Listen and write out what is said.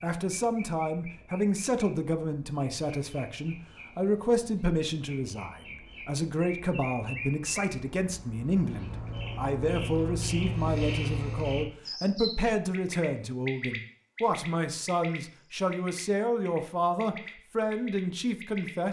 After some time, having settled the government to my satisfaction, I requested permission to resign, as a great cabal had been excited against me in England. I therefore received my letters of recall, and prepared to return to Oldham. What, my sons, shall you assail your father, friend, and chief confessor?